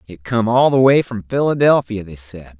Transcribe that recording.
It come all the way from Philadelphia, they said.